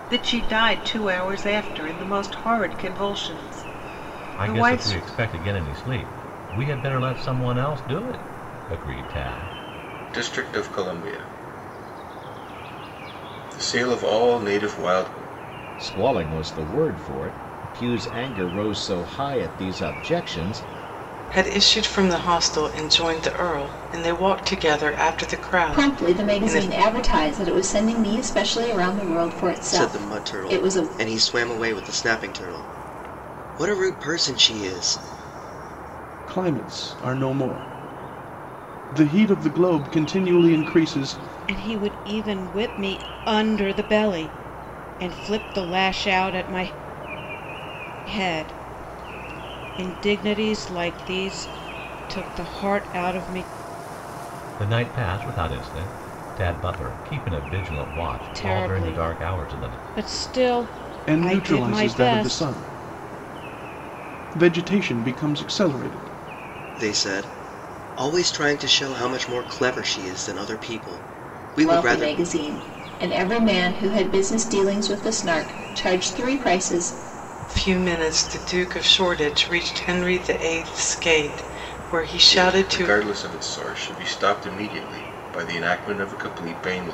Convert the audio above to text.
that she died 2 hours after in the most horrid convulsions. I guess if we expect to get any sleep, we had better let someone else do it, agreed Tad. District of Columbia. The sale of all native wild... Squalling was the word for it. Pugh's anger rose so high at these objections, had issued from the hostel and joined the Earl, and they walked together after the crowd. Promptly, the magazine advertised that it was sending me especially around the world for itself. Said the mud turtle, and he swam away with the snapping turtle. What a rude person she is. Climates are no more. The heat of the globe continually increases. And he would even whip me under the belly and flip the lash out at my head. Indignities like these took the heart out of me. The night passed without incident, Tad Butler keeping a vigilant watch all during the dark hours of the night. But still, and neutralizes that of the sun. Vegetation becomes accelerated. They said, always trying to show how much more clever she is than other people. We would rather... magazine, and every man who had business dealings with the Snark charged 3 prices. Few minutes the Duke of Shoreditch reached Henry VIII's gate, where he shouted to... regardless of its source, should be stopped immediately by the enactment of a complete ban law.